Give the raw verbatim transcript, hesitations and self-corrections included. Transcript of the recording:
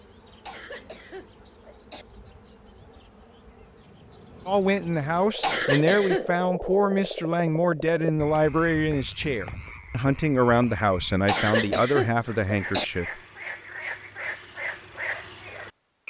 All went in the house, and there we found poor Mister Langmore dead in the library in his chair. Hunting around the house, and I found the other half of the handkerchief.